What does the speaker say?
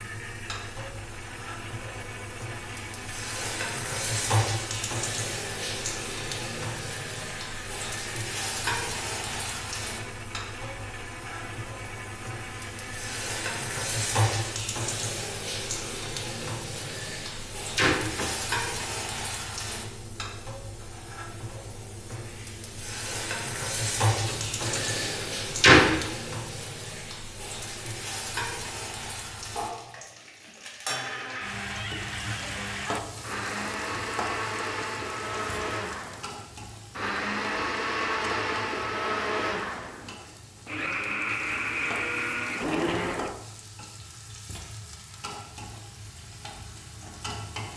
(no speech)